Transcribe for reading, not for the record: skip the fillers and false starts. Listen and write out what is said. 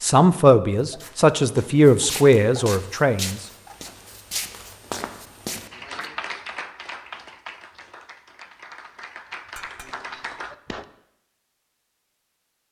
Some phobias, such as the fear of squares or of trains,